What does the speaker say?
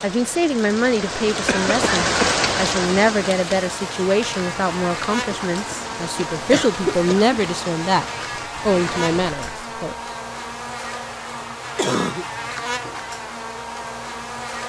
I've been saving my money to pay for some lessons. I shall never get a better situation without more accomplishments. Our superficial people never discern that, owing to my manner, of course.